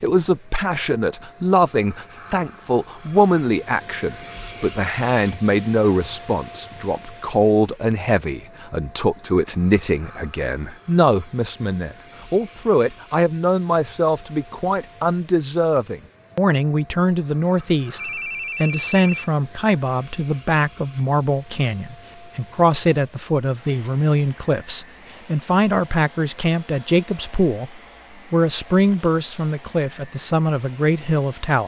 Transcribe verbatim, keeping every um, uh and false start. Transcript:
It was a passionate, loving, thankful, womanly action, but the hand made no response, dropped cold and heavy, and took to its knitting again. No, Miss Manette, all through it I have known myself to be quite undeserving. Morning, we turn to the northeast and descend from Kaibab to the back of Marble Canyon and cross it at the foot of the Vermilion Cliffs and find our packers camped at Jacob's Pool, where a spring bursts from the cliff at the summit of a great hill of talus.